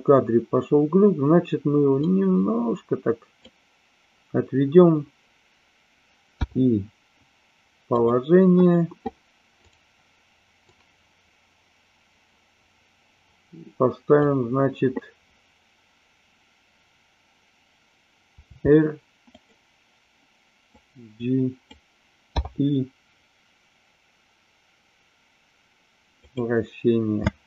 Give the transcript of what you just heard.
В кадре пошел глюк, значит мы его немножко так отведем и положение. Поставим, значит, R, G, и вращение.